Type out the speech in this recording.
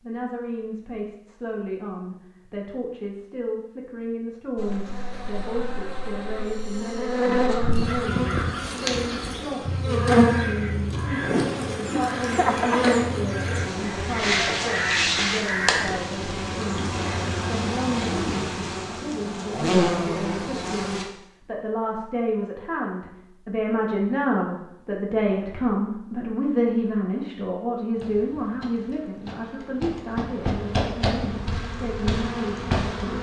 The Nazarenes paced slowly on, their torches still flickering in the storm, their voices still raised in that the last day was at hand. They imagined now that the day had come. But whither he vanished, or what he is doing, or how he is living, I have the least idea.